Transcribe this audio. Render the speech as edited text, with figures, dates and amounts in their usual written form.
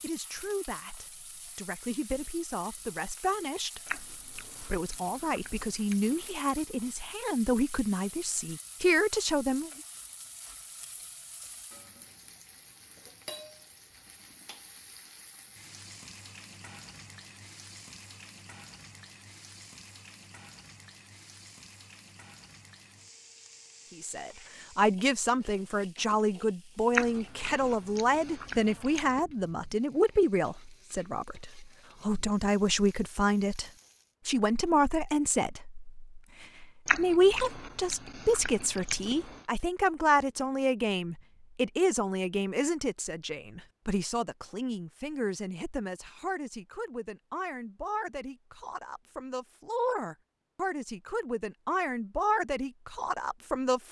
It is true that, directly he bit a piece off, the rest vanished. But it was all right, because he knew he had it in his hand, though he could neither see. Here, to show them... he said, "I'd give something for a jolly good boiling kettle of lead." "Then if we had the mutton, it would be real," said Robert. "Oh, don't I wish we could find it." She went to Martha and said, "May we have just biscuits for tea?" "I think I'm glad it's only a game." "It is only a game, isn't it?" said Jane. But he saw the clinging fingers and hit them as hard as he could with an iron bar that he caught up from the floor.